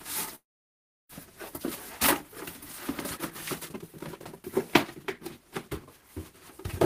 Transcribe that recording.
(no speech)